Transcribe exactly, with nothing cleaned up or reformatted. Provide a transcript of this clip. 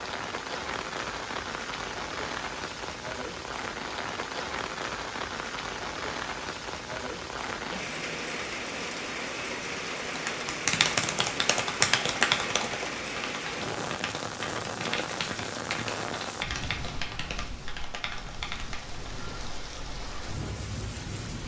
(no speech)